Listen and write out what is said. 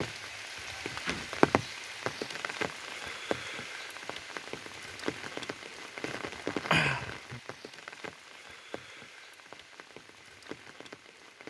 (no speech)